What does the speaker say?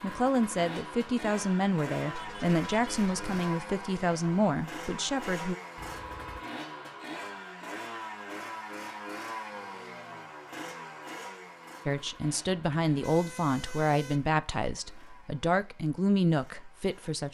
McClellan said that 50,000 men were there, and that Jackson was coming with 50,000 more, but Shepard, who church and stood behind the old font where I had been baptized, a dark and gloomy nook fit for such